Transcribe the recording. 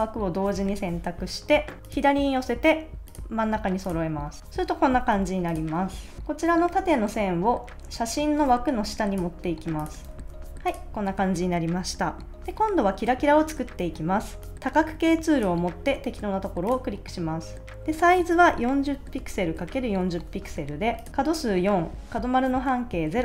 枠を同時に選択して左に寄せて真ん中に揃えます。するとこんな感じになります。こちらの縦の線を写真の枠の下に持っていきます。はい、こんな感じになりました。で、今度はキラキラを作っていきます。多角形ツールを持って適当なところをクリックします。で、サイズは40ピクセル ×40 ピクセルで角数4、角丸の半径0